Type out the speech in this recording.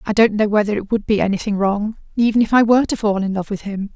I don't know whether it would be anything wrong, even if I were to fall in love with him.